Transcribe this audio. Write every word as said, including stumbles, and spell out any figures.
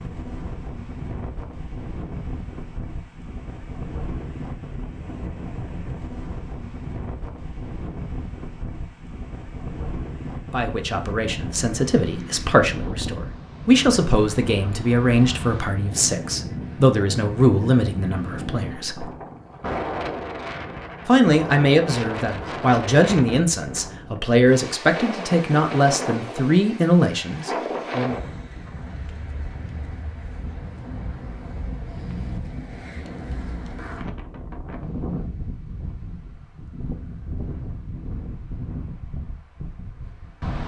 by which operation sensitivity is partially restored. We shall suppose the game to be arranged for a party of six, though there is no rule limiting the number of players. Finally, I may observe that, while judging the incense, a player is expected to take not less than three inhalations, or more.